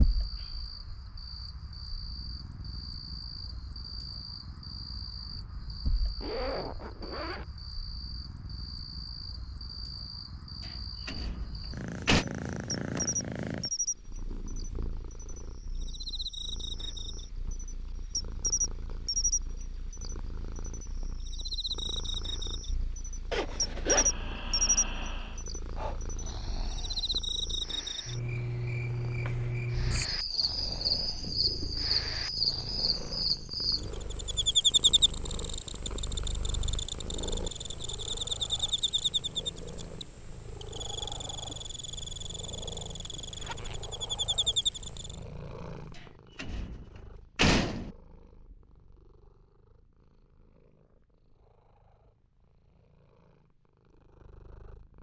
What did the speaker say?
(no speech)